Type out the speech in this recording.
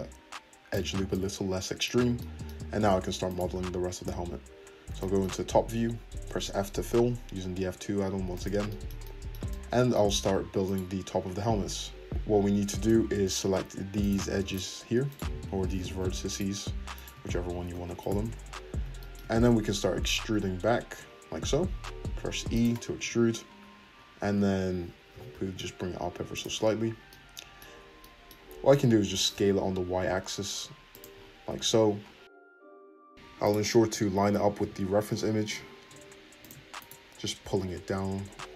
edge loop a little less extreme. And now I can start modeling the rest of the helmet. So I'll go into top view, press F to fill, using the F2 add-on once again. And I'll start building the top of the helmets. What we need to do is select these edges here, or these vertices, whichever one you want to call them. And then we can start extruding back, like so. Press E to extrude, and then we'll just bring it up ever so slightly. What I can do is just scale it on the Y-axis, like so. I'll ensure to line it up with the reference image, just pulling it down